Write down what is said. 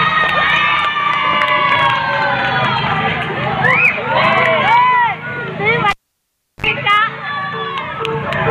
(no speech)